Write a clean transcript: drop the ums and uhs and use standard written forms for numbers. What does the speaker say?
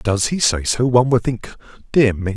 Does he say so? One would think, dear me.